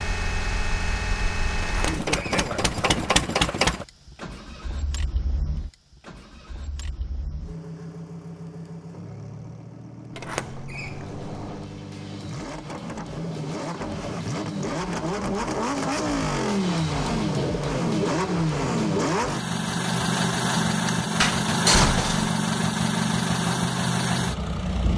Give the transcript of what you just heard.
(no speech)